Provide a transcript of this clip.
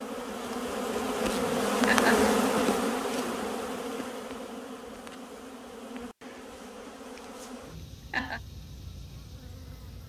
(no speech)